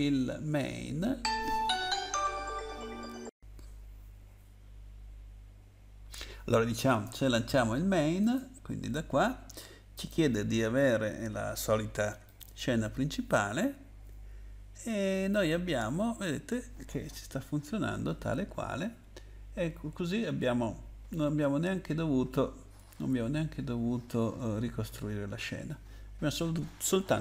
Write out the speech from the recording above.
il main. Allora diciamo, se lanciamo il main, quindi da qua, ci chiede di avere la solita scena principale e noi abbiamo, vedete che ci sta funzionando tale quale, e così non abbiamo neanche dovuto ricostruire la scena, abbiamo soltanto